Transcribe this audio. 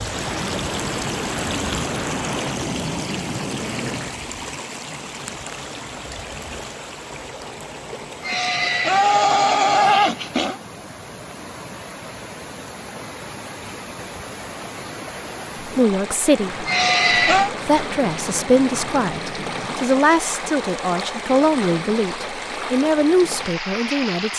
New York City. That dress has been described as the last stilted arch of colonial elite in every newspaper in the United